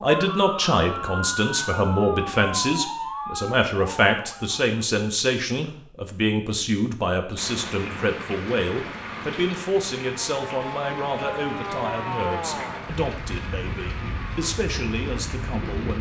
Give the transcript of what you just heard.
I did not chide Constance for her morbid fancies. As a matter of fact, the same sensation of being pursued by a persistent, fretful whale had been forcing itself on my rather overtired nerves. Adopted baby, especially as the couple were